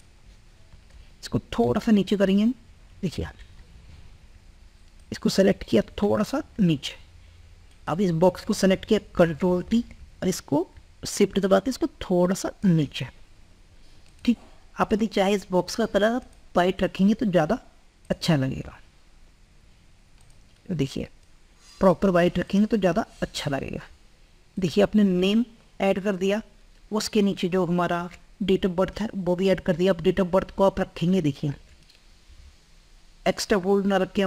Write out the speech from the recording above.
इसको थोड़ा सा नीचे करेंगे, देखिए इसको सेलेक्ट किया थोड़ा सा नीचे। अब इस बॉक्स को सेलेक्ट किया Ctrl+T और इसको शिफ्ट दबाते इसको थोड़ा सा नीचे। ठीक, आप यदि चाहे इस बॉक्स का कलर वाइट रखेंगे तो ज़्यादा अच्छा लगेगा। देखिए प्रॉपर वाइट रखेंगे तो ज़्यादा अच्छा लगेगा। देखिए आपने नेम ऐड कर दिया, उसके नीचे जो हमारा डेट ऑफ बर्थ है वो भी ऐड कर दिया। अब डेट ऑफ बर्थ को आप रखेंगे, देखिए एक्स्ट्रा बोल्ड ना रखें,